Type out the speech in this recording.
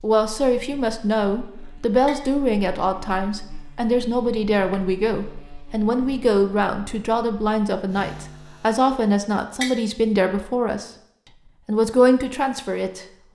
Well, sir, if you must know, the bells do ring at odd times, and there's nobody there when we go. And when we go round to draw the blinds of a night, as often as not somebody's been there before us, and was going to transfer it.